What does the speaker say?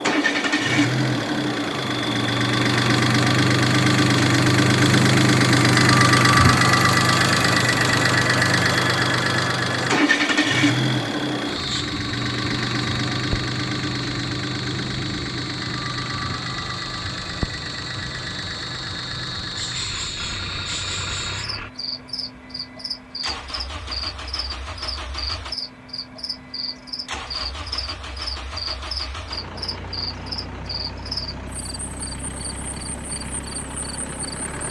(no speech)